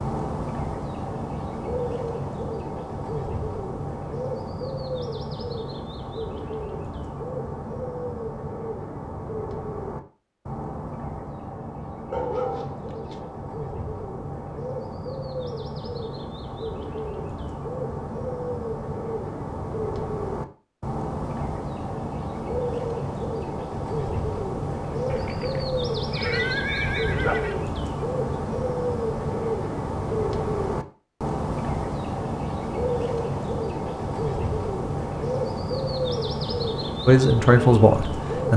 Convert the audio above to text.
And trifles bought.